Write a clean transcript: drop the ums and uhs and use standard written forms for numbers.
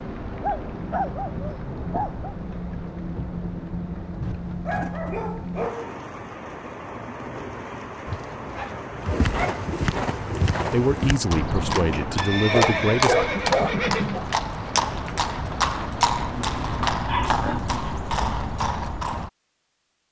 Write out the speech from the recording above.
They were easily persuaded to deliver the greatest.